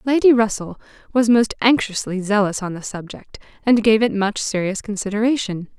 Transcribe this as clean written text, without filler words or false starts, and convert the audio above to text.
Lady Russell was most anxiously zealous on the subject, and gave it much serious consideration.